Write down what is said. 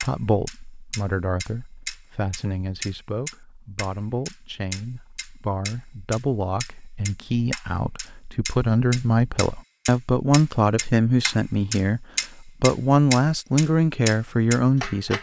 Hot bolt, muttered Arthur, fastening as he spoke. Bottom bolt, chain, bar, double lock, and key out to put under my pillow. I have but one thought of him who sent me here, but one last lingering care for your own peace of